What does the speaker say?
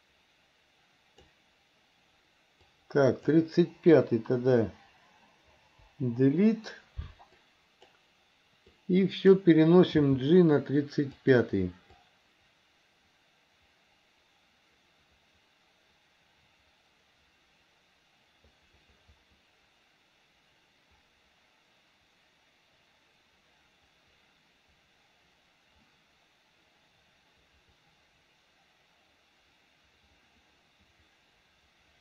Так, 35-й тогда delete. И все переносим G на 35-й.